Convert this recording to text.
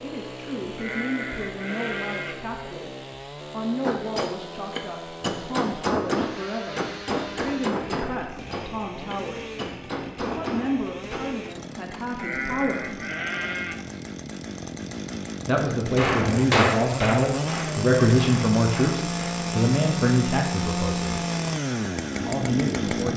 It is true, his manuscripts were no large capitals. On no wall was chalked up, "Tom Towers forever." Reading the crest, Tom Towers. What member of Parliament had half his powers? That was the place where the news of lost battles, the requisition for more troops, the demand for new taxes were posted. All he knew was 4